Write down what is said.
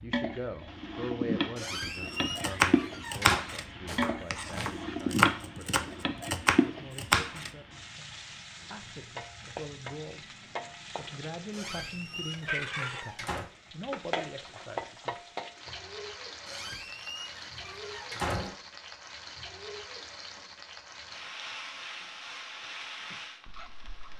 You should go. Go away at once if you don't think strongly to control yourself. You look like that but gradually passing to the initiation of the capital. No bodily exercise.